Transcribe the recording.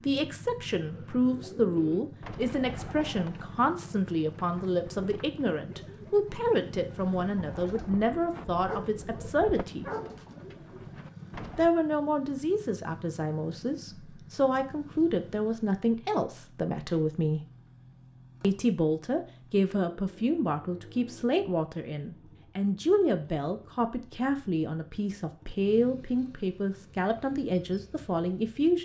The exception proves the rule is an expression constantly upon the lips of the ignorant, who parrot it from one another with never a thought of its absurdity. There were no more diseases after zymosis, so I concluded there was nothing else the matter with me. Katie Boulter gave her a perfume bottle to keep slate water in, and Julia Bell copied carefully on a piece of pale pink paper scalloped on the edges the following effusion.